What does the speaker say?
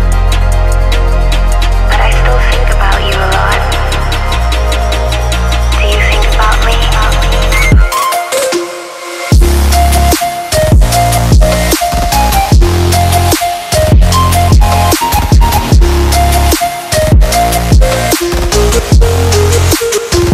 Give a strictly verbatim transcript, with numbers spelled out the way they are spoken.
(no speech)